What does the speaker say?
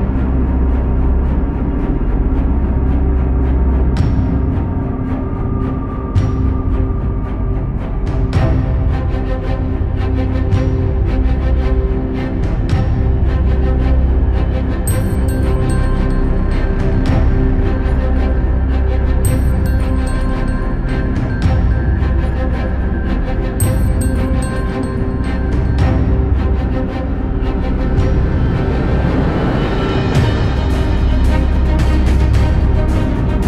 (no speech)